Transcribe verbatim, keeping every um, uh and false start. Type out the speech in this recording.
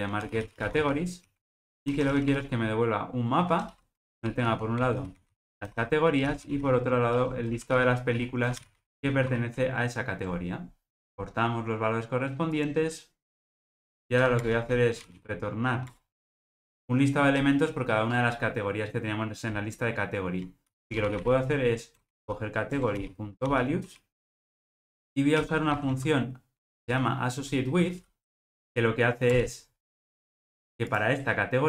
llamar getCategories y que lo que quiero es que me devuelva un mapa donde tenga por un lado las categorías y por otro lado el listado de las películas que pertenece a esa categoría. Cortamos los valores correspondientes y ahora lo que voy a hacer es retornar un listado de elementos por cada una de las categorías que teníamos en la lista de category. Así que lo que puedo hacer es coger category.values y voy a usar una función que se llama associateWith, que lo que hace es que para esta categoría